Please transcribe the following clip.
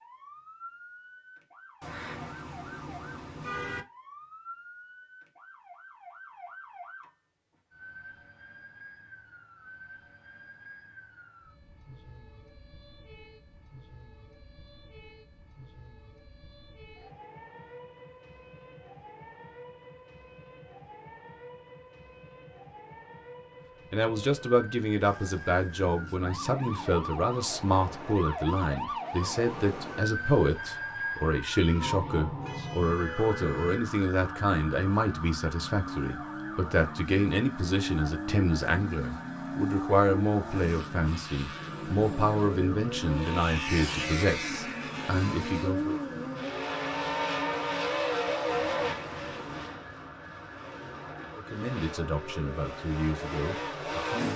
And I was just about giving it up as a bad job when I suddenly felt a rather smart pull at the line. They said that as a poet, or a shilling shocker, or a reporter, or anything of that kind, I might be satisfactory, but that to gain any position as a Thames angler would require more play of fancy, more power of invention than I appeared to possess, and if you go for it. I recommend its adoption about 2 years ago.